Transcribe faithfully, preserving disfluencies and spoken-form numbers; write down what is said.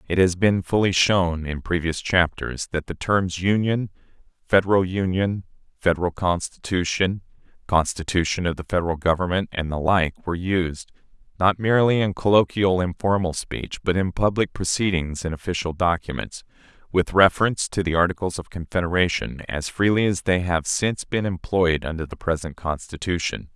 It has been fully shown in previous chapters that the terms union, federal union, federal constitution, Constitution of the federal government, and the like were used, not merely in colloquial informal speech, but in public proceedings and official documents, with reference to the Articles of Confederation as freely as they have since been employed under the present Constitution.